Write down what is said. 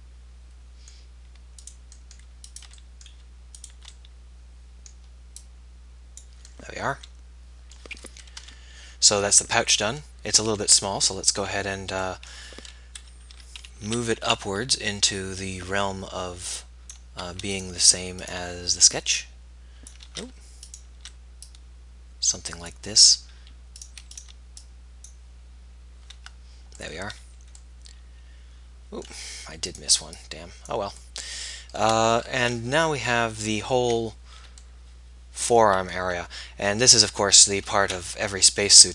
There we are. So that's the pouch done. It's a little bit small, so let's go ahead and move it upwards into the realm of being the same as the sketch. Oh. Something like this. There we are. Oh, I did miss one. Damn. Oh well. And now we have the whole forearm area, and this is of course the part of every spacesuit